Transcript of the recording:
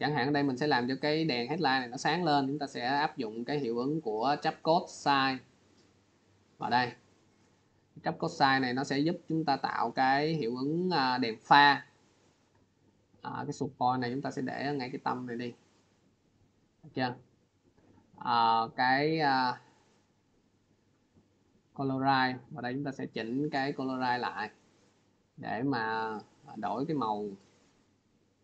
Chẳng hạn ở đây mình sẽ làm cho cái đèn headline này nó sáng lên. Chúng ta sẽ áp dụng cái hiệu ứng của Chapcode Size vào đây. Chapcode Size này nó sẽ giúp chúng ta tạo cái hiệu ứng đèn pha. Cái support này chúng ta sẽ để ngay cái tâm này đi. Được chưa? Cái colorize, và đây chúng ta sẽ chỉnh cái colorize lại để mà đổi cái màu